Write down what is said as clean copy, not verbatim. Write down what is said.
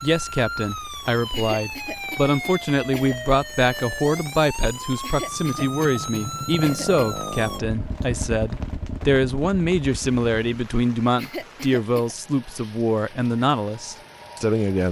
"Yes, Captain," I replied, "but unfortunately we've brought back a horde of bipeds whose proximity worries me." "Even so, Captain," I said, "there is one major similarity between Dumont d'Urville's sloops of war and the Nautilus." Studying again.